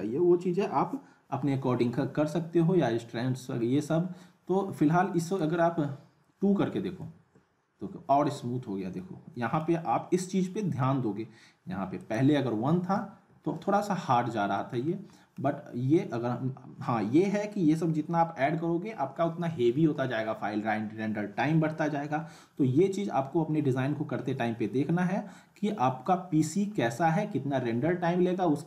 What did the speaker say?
ये वो चीज़ें आप अपने अकॉर्डिंग कर सकते हो, या स्ट्रेंथ्स ये सब। तो फिलहाल इसको अगर आप 2 करके देखो तो और स्मूथ हो गया। देखो यहाँ पे आप इस चीज़ पे ध्यान दोगे, यहाँ पे पहले अगर 1 था तो थोड़ा सा हार्ड जा रहा था ये, बट ये अगर हाँ ये है कि ये सब जितना आप ऐड करोगे आपका उतना हेवी होता जाएगा, फाइल रेंडर टाइम बढ़ता जाएगा। तो ये चीज़ आपको अपने डिज़ाइन को करते टाइम पे देखना है कि आपका पीसी कैसा है, कितना रेंडर टाइम लेगा,